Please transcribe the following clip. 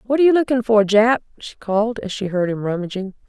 "What are you looking for, Jap?" she called as she heard him rummaging.